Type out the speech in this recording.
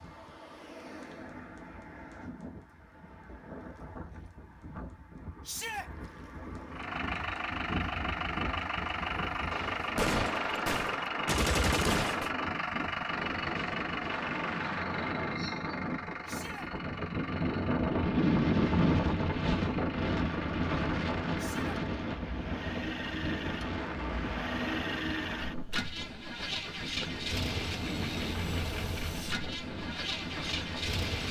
Shit!